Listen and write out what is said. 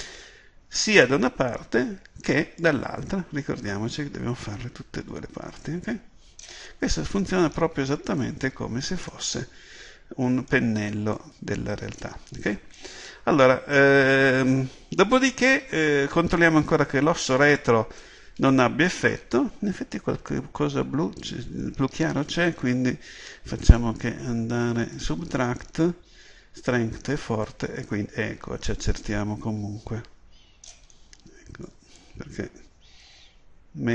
sia da una parte che dall'altra. Ricordiamoci che dobbiamo farle tutte e due le parti, ok? Questo funziona proprio esattamente come se fosse un pennello della realtà, ok? Allora, dopodiché controlliamo ancora che l'osso retro non abbia effetto. In effetti qualcosa blu chiaro c'è, quindi facciamo che andare subtract, strength è forte, e quindi ecco, ci accertiamo comunque, ecco, perché